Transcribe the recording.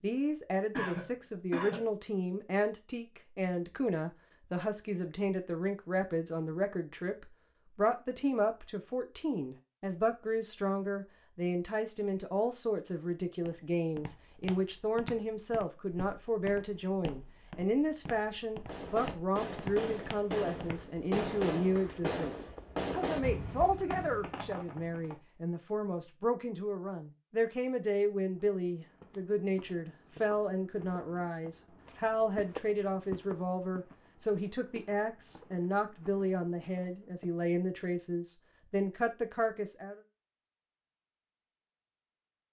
These, added to the 6 of the original team and Teak and Kuna the Huskies obtained at the Rink Rapids on the record trip, brought the team up to 14. As Buck grew stronger, they enticed him into all sorts of ridiculous games, in which Thornton himself could not forbear to join, and in this fashion Buck romped through his convalescence and into a new existence. "Mates, all together!" shouted Mary, and the foremost broke into a run. There came a day when Billy, the good-natured, fell and could not rise. Hal had traded off his revolver, so he took the axe and knocked Billy on the head as he lay in the traces, then cut the carcass out of